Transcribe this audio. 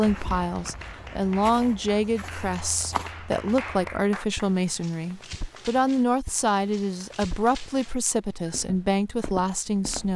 piles and long jagged crests that look like artificial masonry. But on the north side it is abruptly precipitous and banked with lasting snow.